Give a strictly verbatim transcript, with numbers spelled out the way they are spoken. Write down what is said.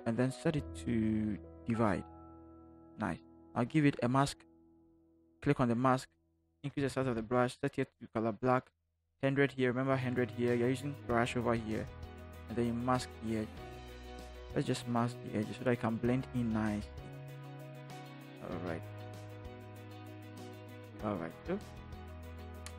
and then set it to divide. Nice. I'll give it a mask. Click on the mask, increase the size of the brush, set it to color black, one hundred here, remember one hundred here, you're using brush over here, and then you mask the edge. Let's just mask the edges so that I can blend in nicely. Alright. Alright, so